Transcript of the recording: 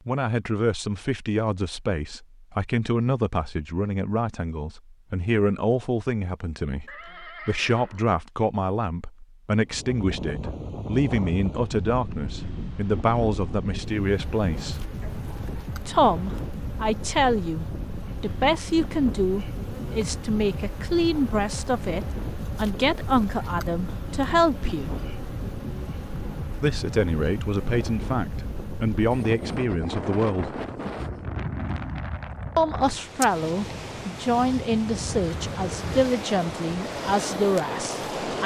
When I had traversed some 50 yards of space, I came to another passage running at right angles, and here an awful thing happened to me. The sharp draft caught my lamp and extinguished it, leaving me in utter darkness in the bowels of that mysterious place. Tom, I tell you, the best you can do is to make a clean breast of it and get Uncle Adam to help you. This, at any rate, was a patent fact, and beyond the experience of the world. Tom Ostrello joined in the search as diligently as the rest.